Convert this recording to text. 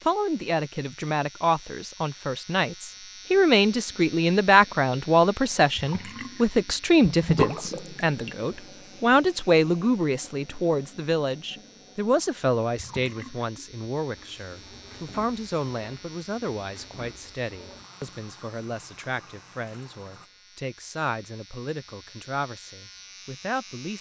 Following the etiquette of dramatic authors on first nights, he remained discreetly in the background while the procession, with extreme diffidence, and the goat, wound its way lugubriously towards the village. There was a fellow I stayed with once in Warwickshire, who farmed his own land but was otherwise quite steady. Husbands for her less attractive friends, or takes sides in a political controversy, without the least